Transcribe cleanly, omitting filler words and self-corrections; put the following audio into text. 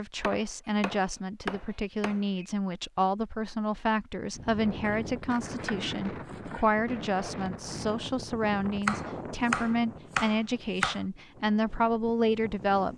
of choice and adjustment to the particular needs in which all the personal factors of inherited constitution, acquired adjustments, social surroundings, temperament, and education, and their probable later development